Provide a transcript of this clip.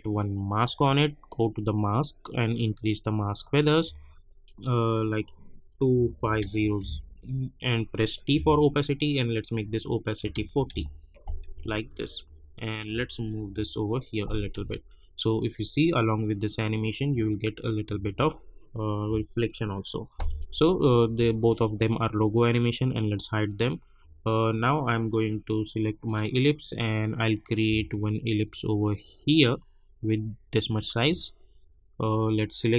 one mask on it. Go to the mask and increase the mask feathers like 250 and press T for opacity, and let's make this opacity 40 like this, and let's move this over here a little bit. So if you see, along with this animation you will get a little bit of reflection also. So both of them are logo animation, and let's hide them. Now I'm going to select my ellipse and I'll create one ellipse over here with this much size. Let's select